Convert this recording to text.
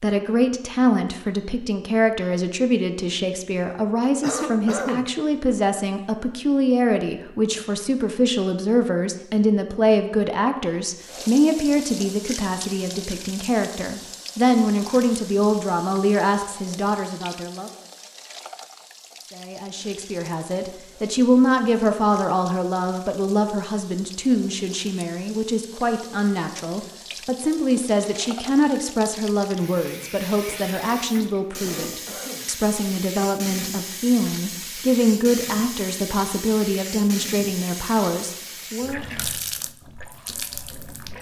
that a great talent for depicting character is attributed to Shakespeare arises from his actually possessing a peculiarity which for superficial observers, and in the play of good actors, may appear to be the capacity of depicting character. Then, when according to the old drama, Lear asks his daughters about their love, say, as Shakespeare has it, that she will not give her father all her love, but will love her husband too should she marry, which is quite unnatural, but simply says that she cannot express her love in words, but hopes that her actions will prove it, expressing the development of feeling, giving good actors the possibility of demonstrating their powers.